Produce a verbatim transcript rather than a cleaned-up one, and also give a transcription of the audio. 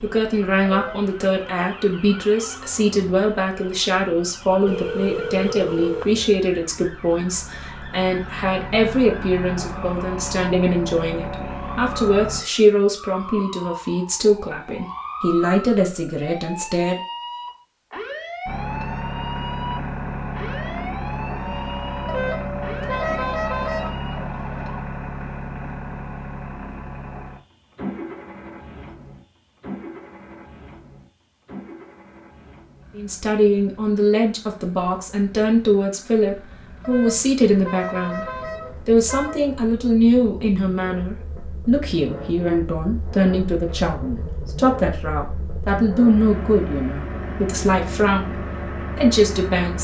The curtain rang up on the third act, and Beatrice, seated well back in the shadows, followed the play attentively, appreciated its good points, and had every appearance of both understanding and enjoying it. Afterwards, she rose promptly to her feet, still clapping. He lighted a cigarette and stared been studying on the ledge of the box and turned towards Philip, who was seated in the background. There was something a little new in her manner. "Look you," he went on, turning to the charwoman. "Stop that row. That'll do no good, you know," with a slight frown. "It just depends.